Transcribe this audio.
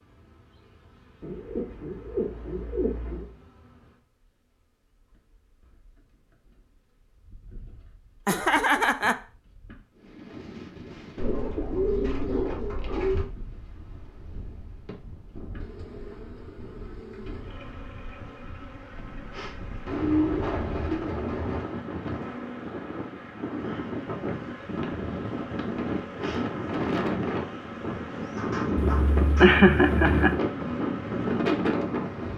(no speech)